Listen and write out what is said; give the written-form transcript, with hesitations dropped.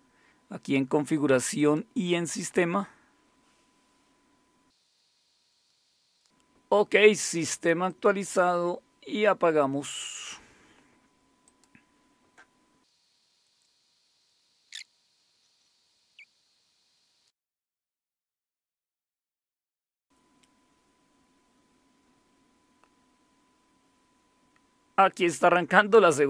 Aquí en configuración y en sistema. Ok, sistema actualizado y apagamos. Aquí está arrancando la segunda.